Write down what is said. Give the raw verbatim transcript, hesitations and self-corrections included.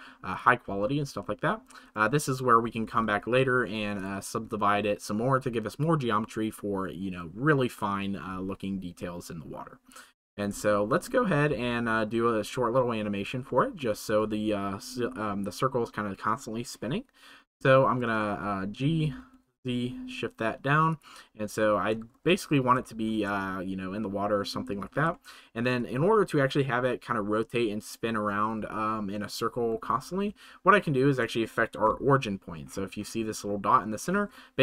uh, high quality and stuff like that. Uh, this is where we can come back later and uh, subdivide it some more to give us more geometry for, you know, really fine uh, looking details in the water. And so let's go ahead and uh, do a short little animation for it, just so the uh, um, the circle is kind of constantly spinning. So I'm gonna uh, G Z shift that down, and so I basically want it to be uh, you know, in the water or something like that. And then in order to actually have it kind of rotate and spin around um, in a circle constantly, what I can do is actually affect our origin point. So if you see this little dot in the center,